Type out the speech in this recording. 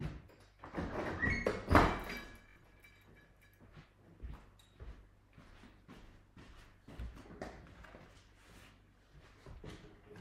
(no speech)